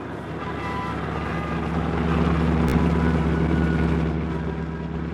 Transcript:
(no speech)